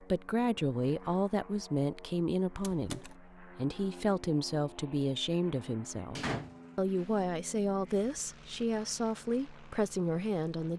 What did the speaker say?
But gradually all that was meant came in upon him, and he felt himself to be ashamed of himself. "Tell you why I say all this?" she asked softly, pressing her hand on the